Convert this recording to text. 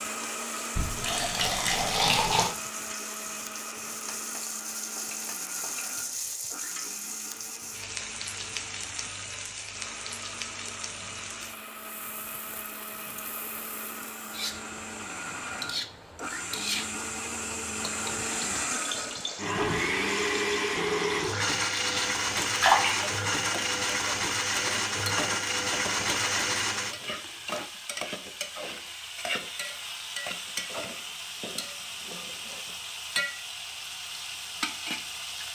(no speech)